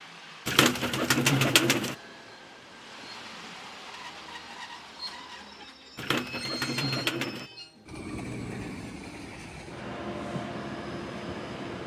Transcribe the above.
(no speech)